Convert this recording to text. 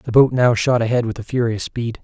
The boat now shot ahead with a furious speed.